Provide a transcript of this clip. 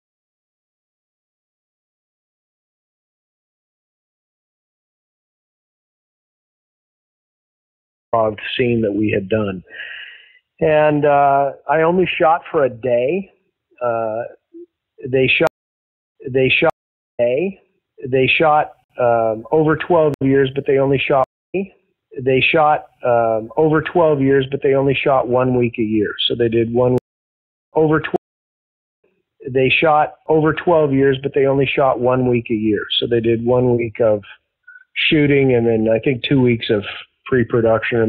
scene that we had done. And I only shot for a day. They shot over 12 years, but they only shot. They shot over 12 years, but they only shot 1 week a year. So they did one over 12. They shot over 12 years, but they only shot 1 week a year. So they did 1 week of shooting, and then I think 2 weeks of pre-production.